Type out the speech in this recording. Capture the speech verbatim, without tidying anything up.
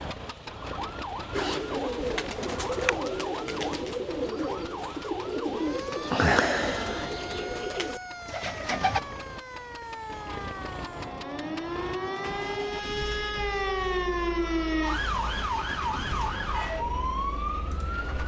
(no speech)